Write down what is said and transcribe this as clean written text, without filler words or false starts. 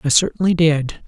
I certainly did.